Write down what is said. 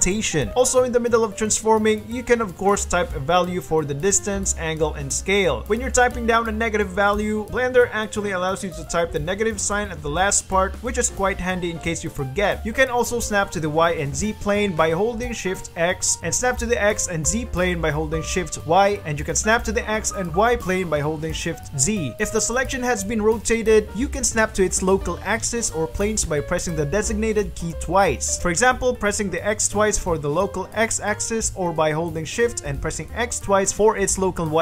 Also, in the middle of transforming, you can of course type a value for the distance, angle, and scale. When you're typing down a negative value, Blender actually allows you to type the negative sign at the last part, which is quite handy in case you forget. You can also snap to the Y and Z plane by holding Shift X, and snap to the X and Z plane by holding Shift Y, and you can snap to the X and Y plane by holding Shift Z. If the selection has been rotated, you can snap to its local axis or planes by pressing the designated key twice. For example, pressing the X twice for the local X axis, or by holding Shift and pressing X twice for its local Y